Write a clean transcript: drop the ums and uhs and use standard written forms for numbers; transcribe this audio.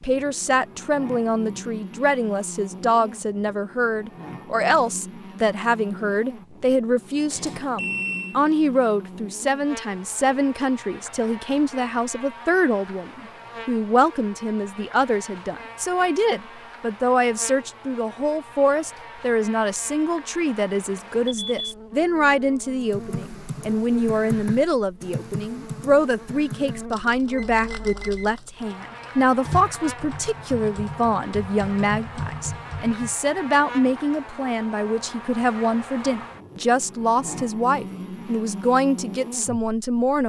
Peter sat trembling on the tree, dreading lest his dogs had never heard, or else that, having heard, they had refused to come. On he rode through 7 times 7 countries till he came to the house of a third old woman, who welcomed him as the others had done. So I did, but though I have searched through the whole forest, there is not a single tree that is as good as this. Then ride into the opening, and when you are in the middle of the opening, throw the 3 cakes behind your back with your left hand. Now the fox was particularly fond of young magpies, and he set about making a plan by which he could have one for dinner. Just lost his wife, and was going to get someone to mourn